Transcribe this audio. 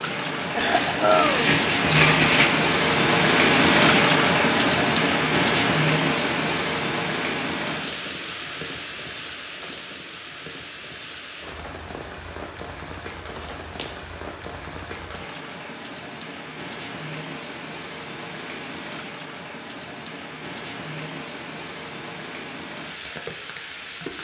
(no speech)